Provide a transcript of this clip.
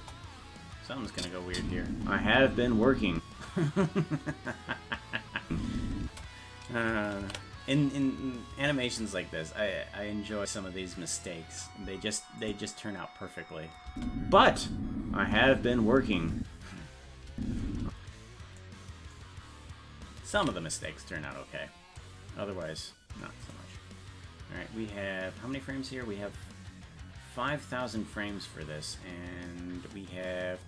Something's gonna go weird here. I have been working. In animations like this, I enjoy some of these mistakes. They just turn out perfectly. But I have been working. Some of the mistakes turn out okay. Otherwise, not so much. Alright, we have... How many frames here? We have 5,000 frames for this, and we have